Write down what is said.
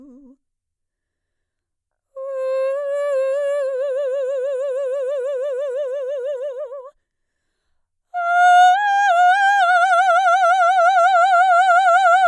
(no speech)